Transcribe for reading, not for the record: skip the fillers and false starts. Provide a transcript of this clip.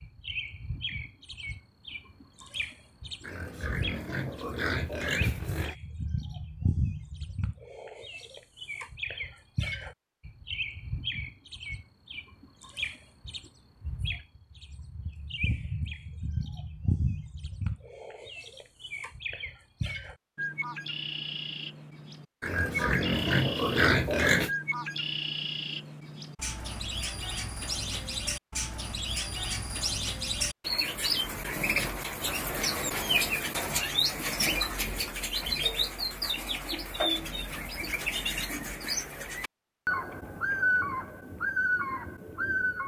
(no speech)